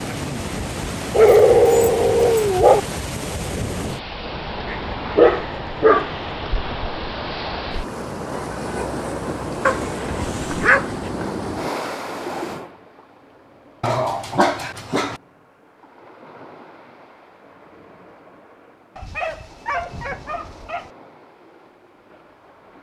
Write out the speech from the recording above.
(no speech)